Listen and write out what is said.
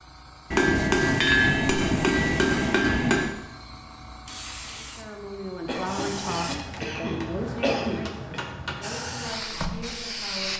The ceremony when flowering tossed, then rose in the wind, lights the life, heals the power,